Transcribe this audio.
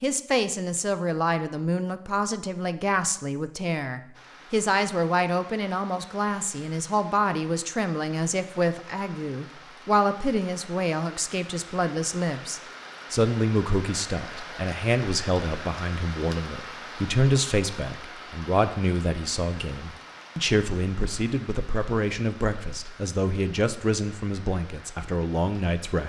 His face in the silvery light of the moon looked positively ghastly with terror. His eyes were wide open and almost glassy, and his whole body was trembling as if with ague, while a piteous wail escaped his bloodless lips. Suddenly Mukoki stopped, and a hand was held out behind him warningly. He turned his face back, and Rod knew that he saw game. He cheerfully proceeded with the preparation of breakfast, as though he had just risen from his blankets after a long night's rest.